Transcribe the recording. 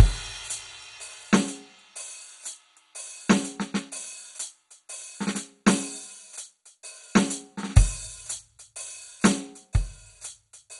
(no speech)